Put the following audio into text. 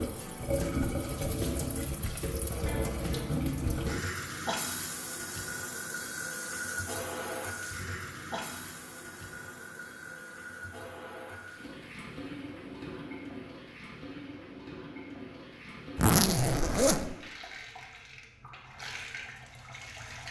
(no speech)